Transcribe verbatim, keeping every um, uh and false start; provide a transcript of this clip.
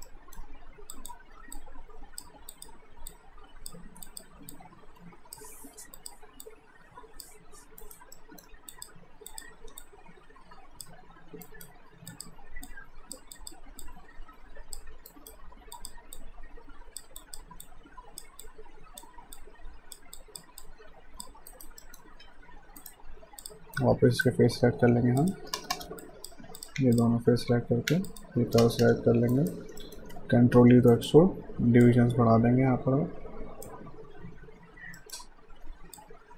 वापस इसके face select कर लेंगे हम, ये दोनों फेस सेलेक्ट करके ये कर्व सेलेक्ट कर लेंगे, control you to extrude, divisions बढ़ा देंगे यहाँ पर।